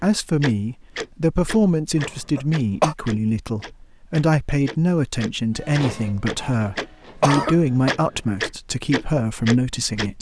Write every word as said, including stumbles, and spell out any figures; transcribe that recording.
As for me, the performance interested me equally little, and I paid no attention to anything but her, though doing my utmost to keep her from noticing it.